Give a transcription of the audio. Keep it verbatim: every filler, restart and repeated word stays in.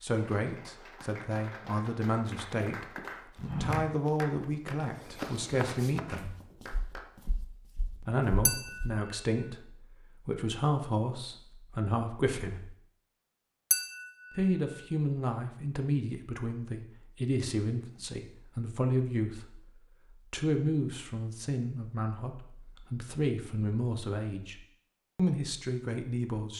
So great, said they, are the demands of state, the tithe of all that we collect will scarcely meet them. An animal, now extinct, which was half horse and half griffin. Period of human life intermediate between the idiocy of infancy and the folly of youth, two removes from the sin of manhood, and three from remorse of age. Human history great Libo's